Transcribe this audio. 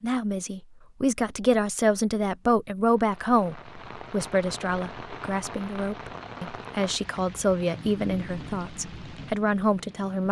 "Now, Missy, we's got to get ourselves into that boat and row back home," whispered Estralla, grasping the rope, as she called Sylvia even in her thoughts, had run home to tell her mother